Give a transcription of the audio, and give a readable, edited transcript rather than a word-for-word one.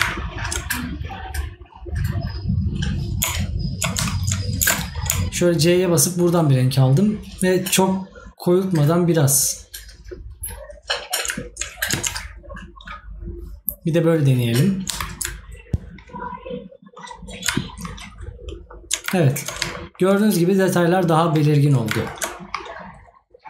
Şöyle C'ye basıp buradan bir renk aldım ve çok koyultmadan biraz. Bir de böyle deneyelim. Evet. Gördüğünüz gibi detaylar daha belirgin oldu.